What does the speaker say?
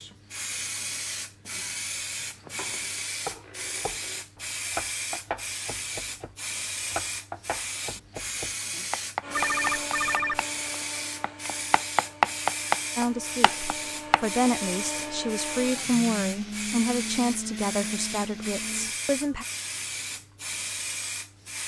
Sound asleep, for then at least she was freed from worry and had a chance to gather her scattered wits.